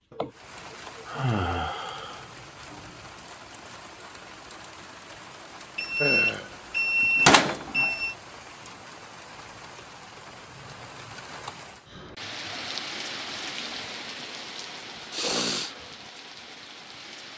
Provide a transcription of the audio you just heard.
(no speech)